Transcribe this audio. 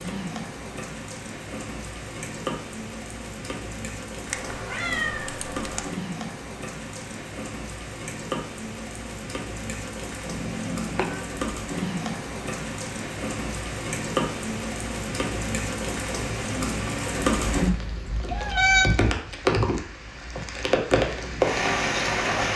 (no speech)